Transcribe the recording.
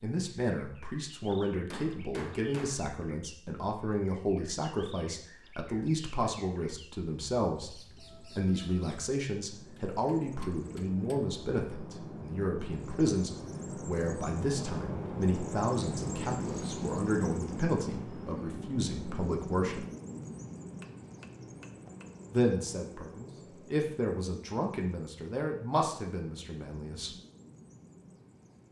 In this manner, priests were rendered capable of giving the sacraments and offering a holy sacrifice at the least possible risk to themselves, and these relaxations had already proved an enormous benefit in European prisons, where by this time many thousands of Catholics were undergoing the penalty of refusing public worship. Then, said Perkins, if there was a drunken minister there, it must have been Mr. Manlius.